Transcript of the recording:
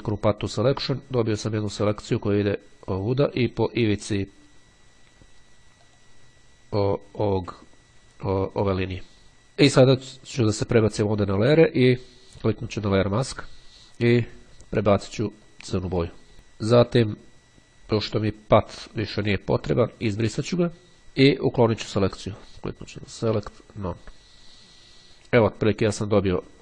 Path to Selection, dobio sam jednu selekciju koja ide ovuda i po ivici ove linije. I sada ću da se prebacim ovdje na layere i kliknut ću na layer mask i prebacit ću crnu boju. Zatim, pošto mi path više nije potreban, izbrisat ću ga i uklonit ću selekciju. Kliknut ću na select none. Evo, otprilike ja sam dobio